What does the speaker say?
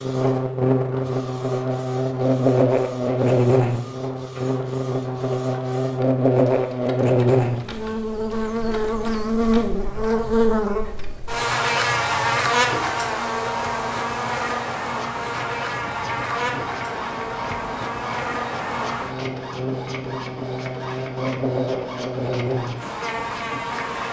(no speech)